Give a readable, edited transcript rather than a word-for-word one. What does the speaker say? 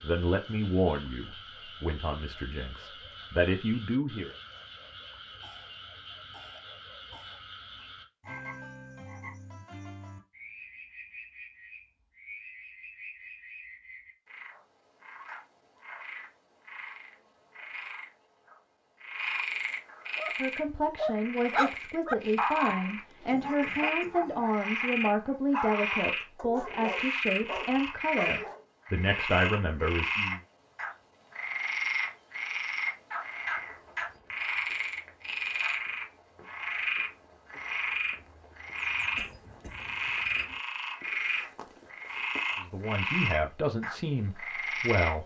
"Then let me warn you," went on Mr. Jenks, "that if you do hear it—" Her complexion was exquisitely fine, and her hands and arms remarkably delicate, both as to shape and color. "The next I remember is the one you have doesn't seem, well,